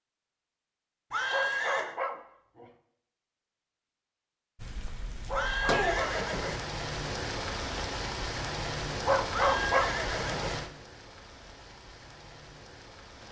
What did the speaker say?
(no speech)